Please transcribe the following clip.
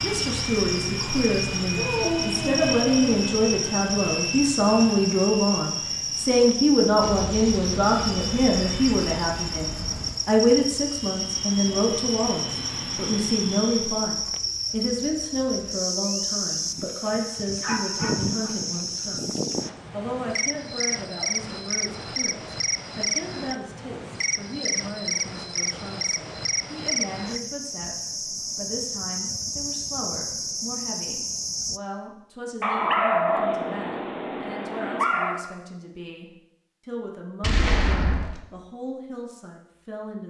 Mr. Stewart is the queerest man. Instead of letting me enjoy the tableau, he solemnly drove on, saying he would not want anyone gawking at him if he were to happen there. I waited 6 months and then wrote to Wallace, but received no reply. It has been snowing for a long time, but Clyde says he will take me hunting when it stops. Although I can't brag about Mr. Murray's appearance, I can about his taste, for he admires Mrs. O'Shaughnessy. He began his footsteps, but this time they were slower, more heavy. Well, 'twas his native farm come to that, and where else could we expect him to be? Till with a muffled roar, the whole hillside fell into